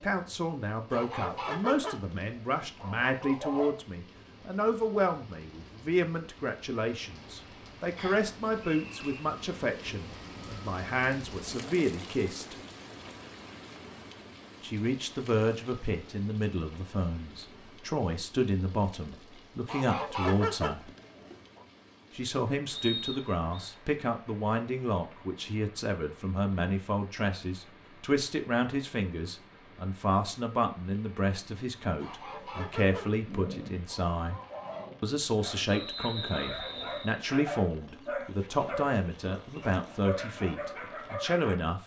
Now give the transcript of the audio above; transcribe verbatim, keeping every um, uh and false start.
council now broke up, and most of the men rushed madly towards me, and overwhelmed me with vehement gratulations. They caressed my boots with much affection, and my hands were severely kissed. She reached the verge of a pit in the middle of the ferns. Troy stood in the bottom, looking up towards her. She saw him stoop to the grass, pick up the winding lock which he had severed from her manifold tresses, twist it round his fingers, unfasten a button in the breast of his coat, and carefully put it inside. It was a saucer-shaped concave, naturally formed, with a top diameter of about thirty feet, and shallow enough